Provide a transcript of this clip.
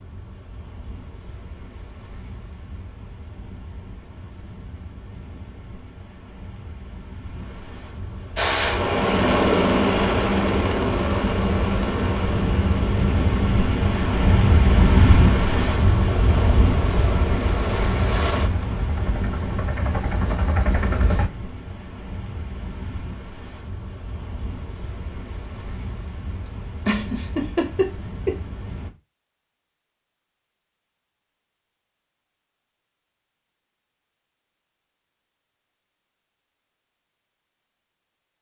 (no speech)